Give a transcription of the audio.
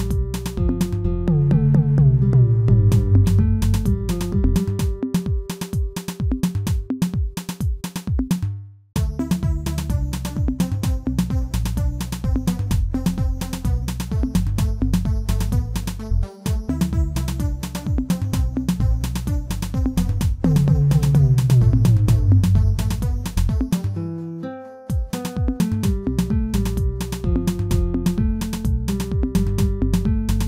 (no speech)